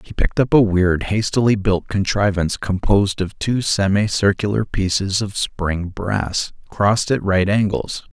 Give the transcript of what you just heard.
He picked up a weird, hastily built contrivance composed of 2 semicircular pieces of spring brass, crossed at right angles.